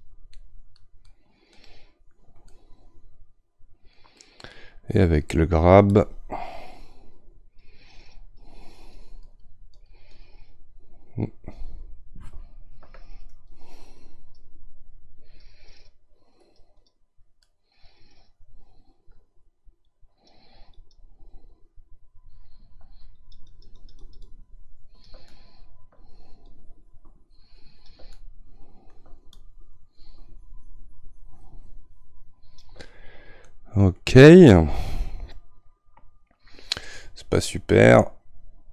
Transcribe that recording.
Et avec le grab, ok, c'est pas super.